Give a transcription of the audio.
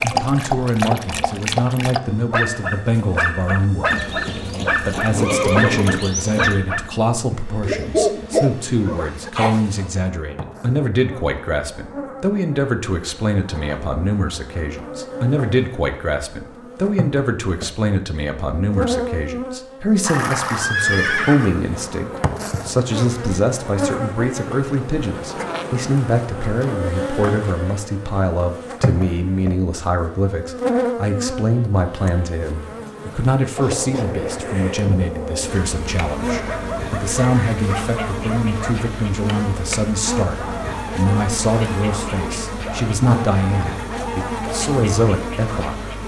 contour and markings, it was not unlike the noblest of the Bengals of our own world. But as its dimensions were exaggerated to colossal proportions, so too were its colorings exaggerated. I never did quite grasp it, though he endeavored to explain it to me upon numerous occasions. Harry said it must be some sort of homing instinct, such as is possessed by certain breeds of earthly pigeons. Hastening back to Perry, where he pored over a musty pile of, to me, meaningless hieroglyphics, I explained my plan to him. I could not at first see the beast from which emanated this fearsome challenge, but the sound had the effect of bringing the two victims around with a sudden start, and when I saw the girl's face, she was not Diana, the Saurozoic epoch